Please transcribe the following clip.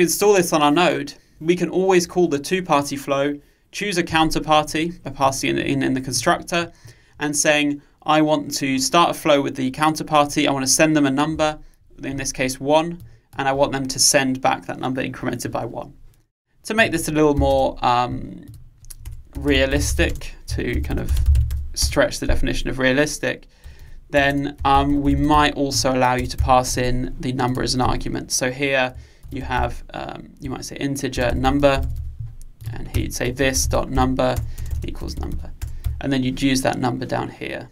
install this on our node, we can always call the two-party flow, choose a counterparty by passing it in the constructor and saying, I want to start a flow with the counterparty. I want to send them a number, in this case 1, and I want them to send back that number incremented by 1. To make this a little more realistic, to kind of stretch the definition of realistic, then we might also allow you to pass in the number as an argument. So here you have, you might say integer number, and here you'd say this dot number equals number. And then you'd use that number down here.